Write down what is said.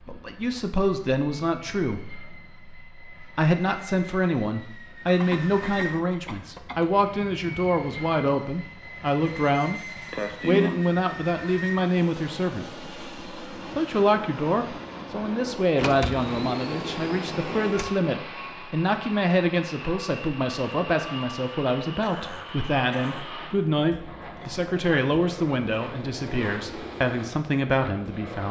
But what you supposed then was not true. I had not sent for anyone. I had made no kind of arrangements. I walked in as your door was wide open. I looked round, waited, and went out without leaving my name with your servant. Don't you lock your door? So in this way, Rodion Romanovich, I reached the furthest limit. And knocking my head against the post, I pulled myself up, asking myself what I was about. With that, and good night, the secretary lowers the window and disappears, having something about him to be found.